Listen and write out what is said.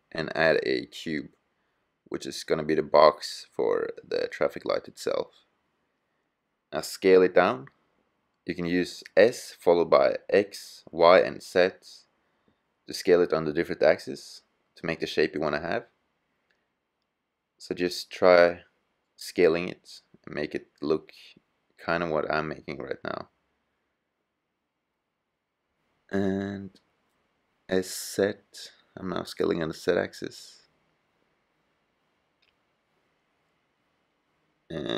and add a cube, which is going to be the box for the traffic light itself. Now scale it down. You can use S followed by X, Y, and Z to scale it on the different axes to make the shape you want to have. So just try scaling it and make it look kind of what I'm making right now. And SZ, I'm now scaling on the Z axis. And